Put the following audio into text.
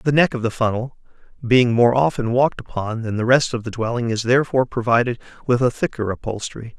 The neck of the funnel, being more often walked upon than the rest of the dwelling, is therefore provided with a thicker upholstery,